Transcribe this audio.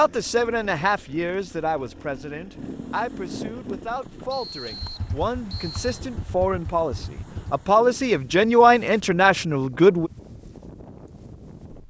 Throughout the 7.5 years that I was president, I pursued without faltering one consistent foreign policy, a policy of genuine international goodwill.